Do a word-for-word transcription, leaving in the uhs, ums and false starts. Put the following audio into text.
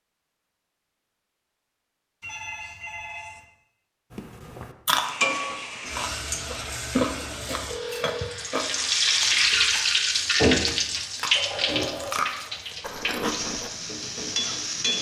(no speech)